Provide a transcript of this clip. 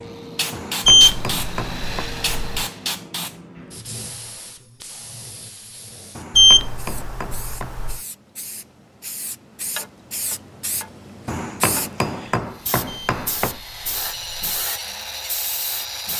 (no speech)